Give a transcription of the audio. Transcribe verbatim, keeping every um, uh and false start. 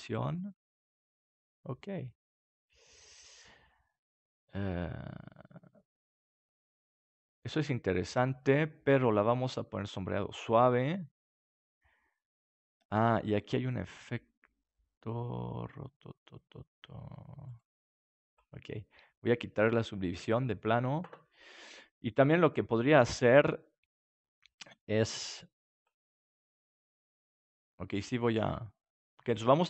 option. Ok. Uh, eso es interesante, pero la vamos a poner sombreado suave. Ah, y aquí hay un efecto. Ok. Voy a quitar la subdivisión de plano. Y también lo que podría hacer es... Ok, sí voy a... Ok, nos vamos